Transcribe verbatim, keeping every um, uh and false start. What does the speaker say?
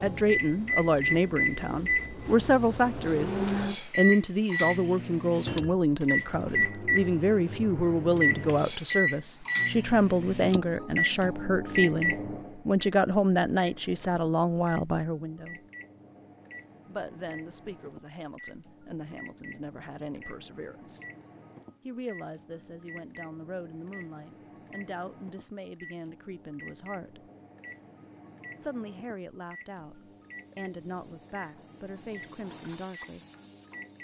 At Drayton, a large neighbouring town, were several factories, and into these all the working girls from Willington had crowded, leaving very few who were willing to go out to service. She trembled with anger and a sharp hurt feeling. When she got home that night she sat a long while by her window. But then the speaker was a Hamilton, and the Hamiltons never had any perseverance. He realized this as he went down the road in the moonlight, and doubt and dismay began to creep into his heart. Suddenly Harriet laughed out. Anne did not look back, but her face crimsoned darkly.